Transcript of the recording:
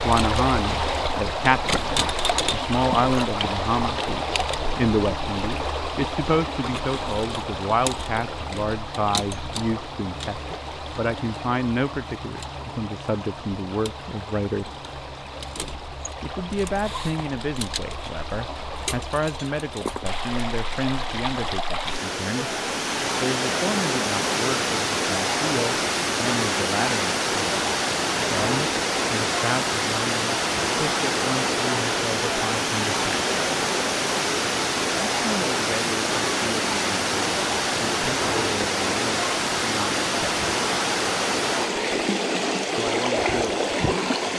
Guanahan, the capital, a small island of the Bahamas in the West Indies. It's supposed to be so called because wild cats of large size used to infest it, but I can find no particulars on the subject from the work of writers. It would be a bad thing in a business way, however. As far as the medical profession and their friends the undertakers are concerned, there is a formula not work for the field, and as the latter is done, and the crowd is young enough to push it once through himself upon 100%. That's one of the regular